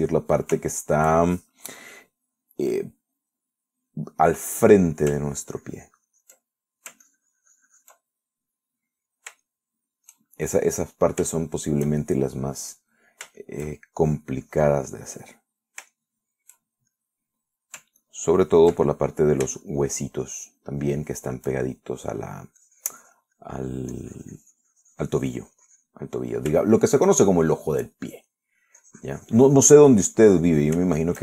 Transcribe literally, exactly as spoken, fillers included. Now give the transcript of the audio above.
la parte que está eh, al frente de nuestro pie. Esa, esas partes son posiblemente las más eh, complicadas de hacer. Sobre todo por la parte de los huesitos también que están pegaditos a la, al, al tobillo. Al tobillo, diga, lo que se conoce como el ojo del pie. ¿Ya? No, no sé dónde usted vive, yo me imagino que